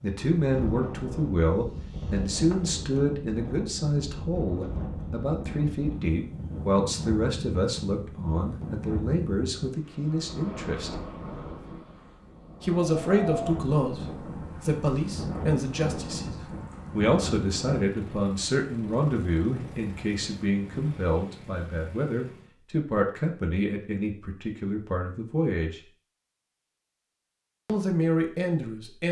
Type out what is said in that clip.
The two men worked with a will and soon stood in a good-sized hole about 3 feet deep, whilst the rest of us looked on at their labors with the keenest interest. He was afraid of 2 claws, the police and the justices. We also decided upon certain rendezvous in case of being compelled by bad weather to part company at any particular part of the voyage. All the Mary Andrews